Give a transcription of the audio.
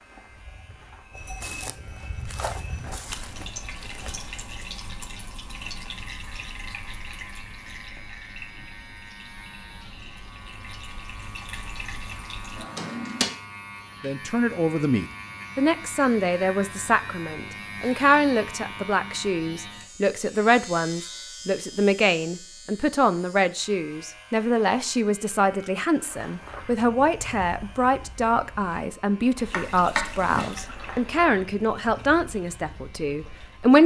Then turn it over the meat. The next Sunday there was the sacrament, and Karen looked at the black shoes, looked at the red ones, looked at them again, and put on the red shoes. Nevertheless, she was decidedly handsome, with her white hair, bright dark eyes, and beautifully arched brows. And Karen could not help dancing a step or two, and when